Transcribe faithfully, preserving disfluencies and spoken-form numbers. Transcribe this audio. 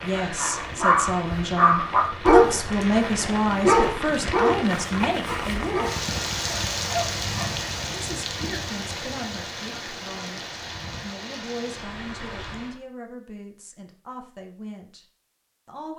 "Yes," said Solomon John, "books will make us wise, but first I must make a will." Missus Peterkins put on her big bonnet, and the little boys got into their India rubber boots, and off they went. All